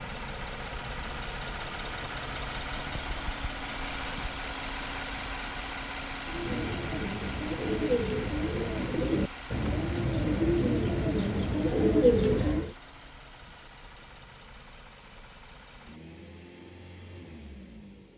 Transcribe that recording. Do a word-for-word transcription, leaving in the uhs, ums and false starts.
(no speech)